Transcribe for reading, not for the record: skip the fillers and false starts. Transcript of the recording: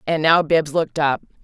And now Bibbs looked up.